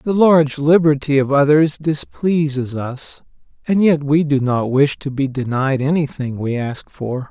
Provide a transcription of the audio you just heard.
The large liberty of others displeases us, and yet we do not wish to be denied anything we ask for.